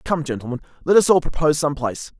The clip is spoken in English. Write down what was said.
Come, gentlemen, let us all propose some place.